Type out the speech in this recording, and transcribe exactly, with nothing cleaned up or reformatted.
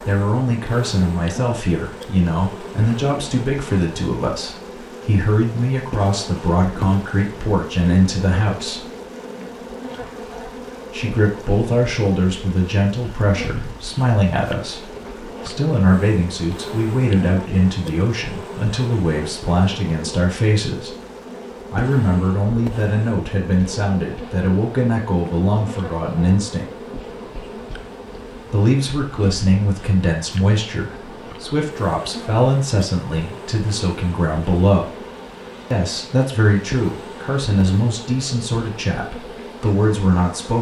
There were only Carson and myself here, you know, and the job's too big for the two of us. He hurried me across the broad concrete porch and into the house. She gripped both our shoulders with a gentle pressure, smiling at us. Still in our bathing suits, we waded out into the ocean until the waves splashed against our faces. I remembered only that a note had been sounded that awoke an echo of a long-forgotten instinct. The leaves were glistening with condensed moisture. Swift drops fell incessantly to the soaking ground below. Yes, that's very true. Carson is a most decent sort of chap. The words were not spoken.